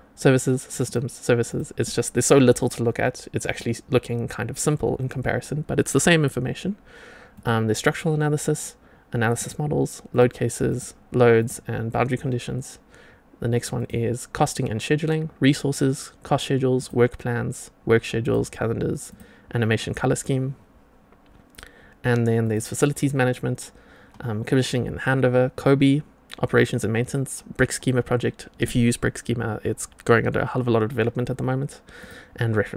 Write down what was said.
Services, systems, services. It's just, there's so little to look at. It's actually looking kind of simple in comparison, but it's the same information. There's structural analysis, analysis models, load cases, loads, and boundary conditions. The next one is costing and scheduling, resources, cost schedules, work plans, work schedules, calendars, animation color scheme. And then there's facilities management, commissioning and handover, COBie, operations and maintenance, Brick Schema project. If you use Brick Schema, it's going under a hell of a lot of development at the moment, and reference.